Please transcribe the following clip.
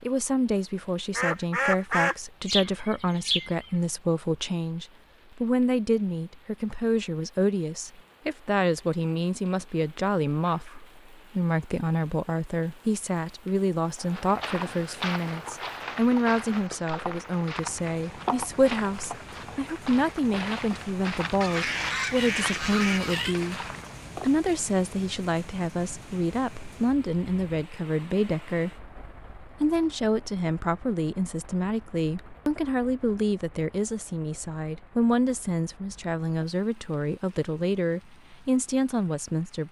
It was some days before she saw Jane Fairfax, to judge of her honest regret in this woeful change. But when they did meet, her composure was odious. "If that is what he means, he must be a jolly muff," remarked the Honourable Arthur. He sat, really lost in thought for the first few minutes, and when rousing himself, it was only to say, "Miss Woodhouse, I hope nothing may happen to prevent the ball. What a disappointment it would be. Another says that he should like to have us read up London in the red-covered Baedeker, and then show it to him properly and systematically. One can hardly believe that there is a seamy side when one descends from his travelling observatory a little later, and stands on Westminster